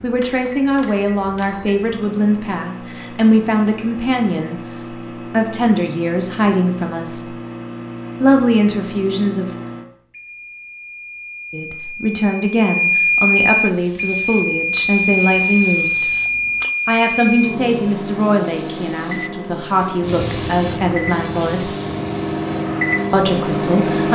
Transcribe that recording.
We were tracing our way along our favorite woodland path, and we found the companion of tender years hiding from us. Lovely interfusions of it returned again on the upper leaves of the foliage as they lightly moved. "I have something to say to Mr. Roylake," he announced with a haughty look at his landlord. "Roger Crystal,